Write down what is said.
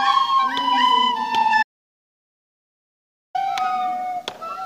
(no speech)